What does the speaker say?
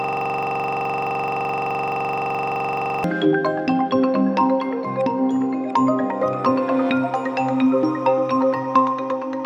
(no speech)